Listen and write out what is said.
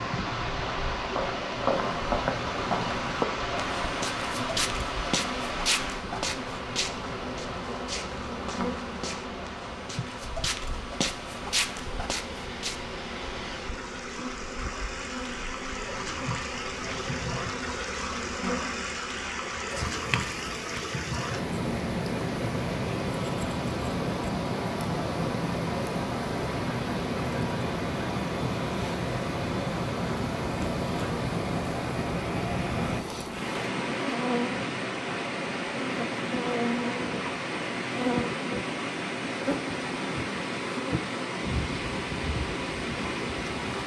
(no speech)